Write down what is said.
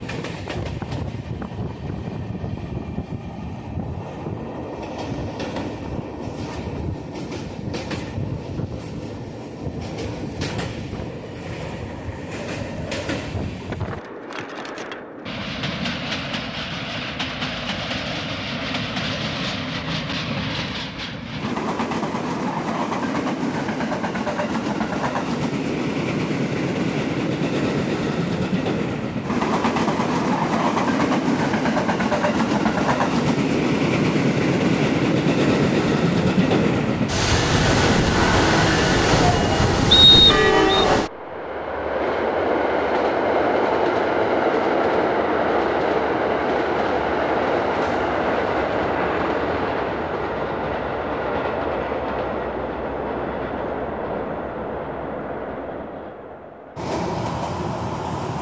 (no speech)